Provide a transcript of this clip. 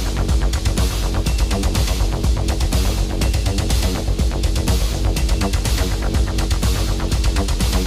(no speech)